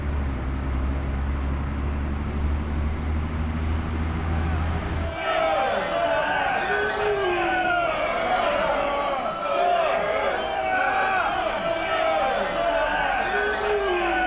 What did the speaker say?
(no speech)